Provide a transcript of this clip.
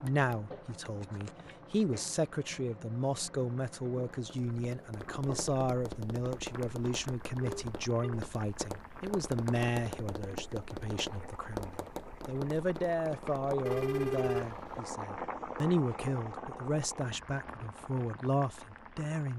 Now, he told me, he was secretary of the Moscow Metal Workers Union and a commissar of the Military Revolutionary Committee during the fighting. It was the mayor who had urged the occupation of the Kremlin. They were never there, fire, only there, he said. Many were killed, but the rest dashed backward and forward, laughing, daring